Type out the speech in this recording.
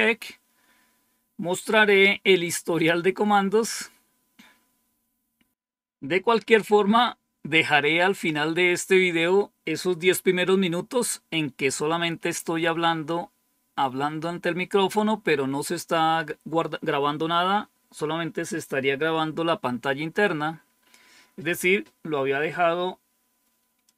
mostraré el historial de comandos. De cualquier forma, dejaré al final de este video esos 10 primeros minutos en que solamente estoy hablando ante el micrófono, pero no se está grabando nada, solamente se estaría grabando la pantalla interna. Es decir, lo había dejado